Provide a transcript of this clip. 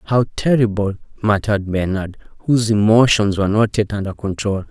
How terrible, muttered Bernard, whose emotions were not yet under control.